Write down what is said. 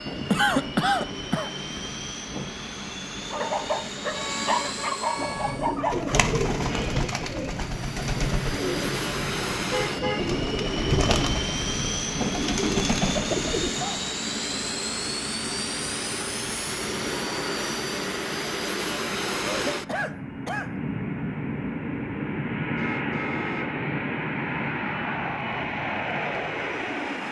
(no speech)